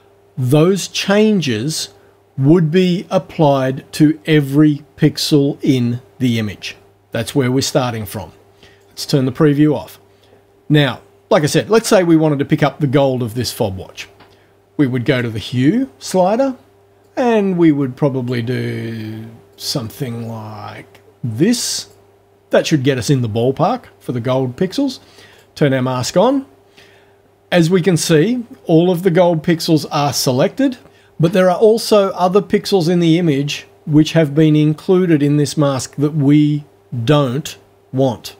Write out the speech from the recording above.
those changes would be applied to every pixel in the image. That's where we're starting from. Let's turn the preview off. Now, like I said, let's say we wanted to pick up the gold of this fob watch. We would go to the hue slider, and we would probably do something like this. That should get us in the ballpark for the gold pixels. Turn our mask on. As we can see, all of the gold pixels are selected, but there are also other pixels in the image which have been included in this mask that we don't want.